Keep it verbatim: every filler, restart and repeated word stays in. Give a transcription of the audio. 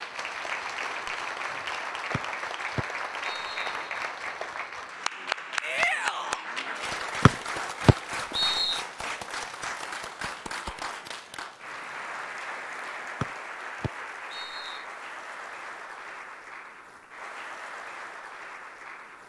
(no speech)